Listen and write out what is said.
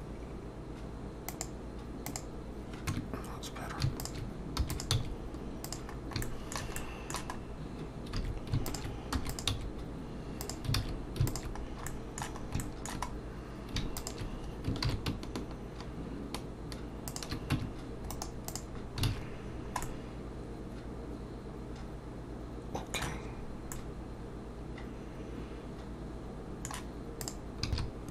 That's better.